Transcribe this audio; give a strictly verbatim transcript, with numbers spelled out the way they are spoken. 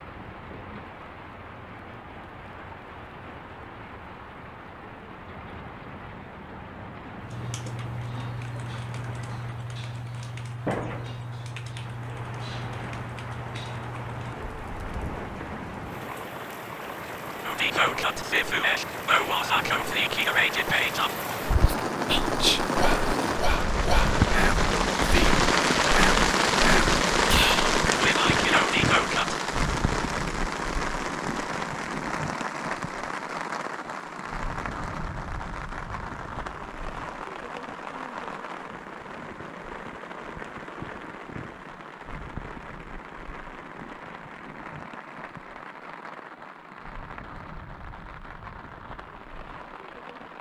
(no speech)